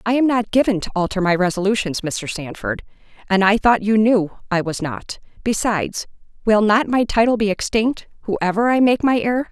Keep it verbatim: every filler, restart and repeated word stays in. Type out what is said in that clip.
I am not given to alter my resolutions, Mister Sandford, and I thought you knew I was not. Besides, will not my title be extinct, whoever I make my heir?